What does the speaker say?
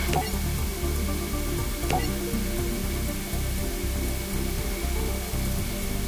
(no speech)